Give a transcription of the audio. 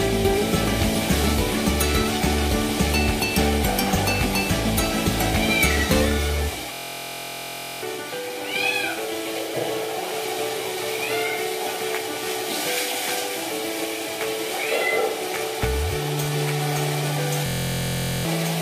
(no speech)